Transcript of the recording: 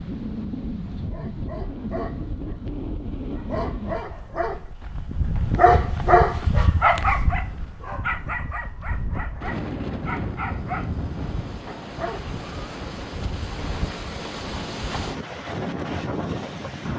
(no speech)